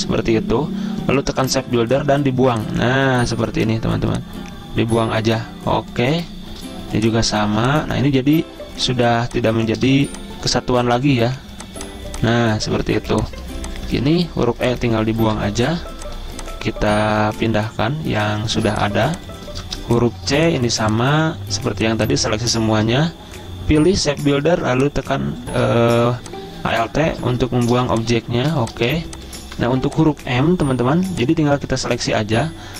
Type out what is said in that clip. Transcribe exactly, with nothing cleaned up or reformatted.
seperti itu, lalu tekan save builder dan dibuang. Nah seperti ini teman-teman, dibuang aja. Oke, ini juga sama. Nah ini jadi sudah tidak menjadi kesatuan lagi ya. Nah seperti itu. Ini huruf E tinggal dibuang aja. Kita pindahkan yang sudah ada. Huruf C ini sama seperti yang tadi, seleksi semuanya, pilih save builder, lalu tekan uh, Alt untuk membuang objeknya. Oke. Nah untuk huruf M teman-teman, jadi tinggal kita seleksi aja,